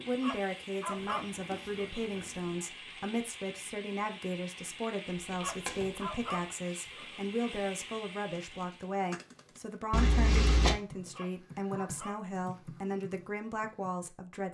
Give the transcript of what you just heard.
wooden barricades and mountains of uprooted paving stones, amidst which sturdy navigators disported themselves with spades and pickaxes, and wheelbarrows full of rubbish blocked the way. So the brougham turned into Carrington Street and went up Snow Hill and under the grim black walls of dread